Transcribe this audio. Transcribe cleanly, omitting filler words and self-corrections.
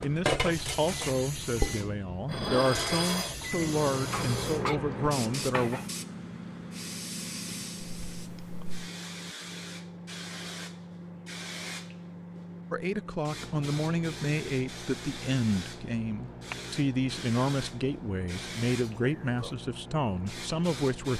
In this place also, says De Leon, there are stones so large and so overgrown that are... For 8 o'clock on the morning of May 8th that the end came. See these enormous gateways made of great masses of stone, some of which were